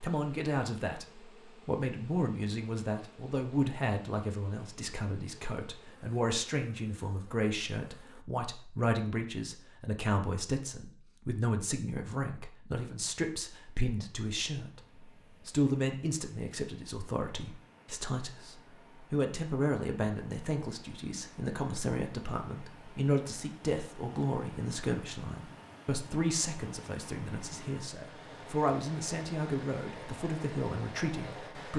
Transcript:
Come on, get out of that. What made it more amusing was that, although Wood had, like everyone else, discoloured his coat and wore a strange uniform of grey shirt, white riding breeches, and a cowboy Stetson, with no insignia of rank, not even strips pinned to his shirt. Still, the men instantly accepted his authority, his Titus, who had temporarily abandoned their thankless duties in the commissariat department in order to seek death or glory in the skirmish line. The first 3 seconds of those 3 minutes is hearsay, for I was in the Santiago Road at the foot of the hill and retreating,